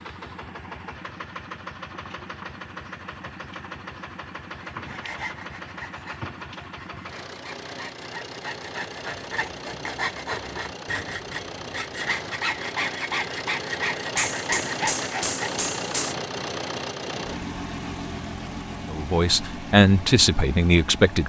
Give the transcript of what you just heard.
Voice, anticipating the expected